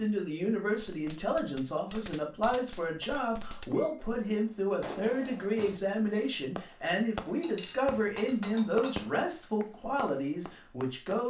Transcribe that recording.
into the university intelligence office and applies for a job, we'll put him through a third-degree examination, and if we discover in him those restful qualities which go